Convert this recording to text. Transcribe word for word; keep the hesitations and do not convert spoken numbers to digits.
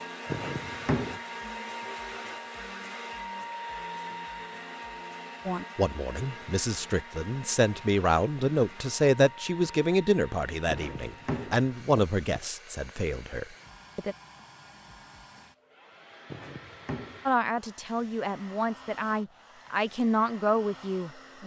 One. One morning, Missus Strickland sent me round a note to say that she was giving a dinner party that evening, and one of her guests had failed her. But I had to tell you at once that I, I cannot go with you.